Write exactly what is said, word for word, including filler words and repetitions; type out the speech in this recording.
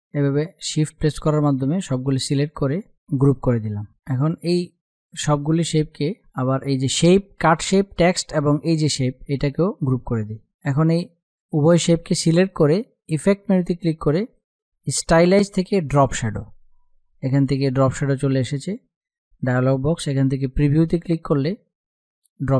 এভাবে shift press করার মাধ্যমে সবগুলি সিলেক্ট করে গ্রুপ করে দিলাম। এখন এই সবগুলি শেপকে আবার এই যে শেপ, কাট শেপ, টেক্সট এবং এই যে শেপ, এটাকেও গ্রুপ করে দিই। এখন এই উভয় শেপকে সিলেক্ট করে ইফেক্ট মেনুতে ক্লিক করে স্টাইলাইজ থেকে ড্রপ শ্যাডো, এখান থেকে ড্রপ শ্যাডো চলে এসেছে ডায়ালগ বক্স। এখান থেকে প্রিভিউতে ক্লিক করলে ড্রপ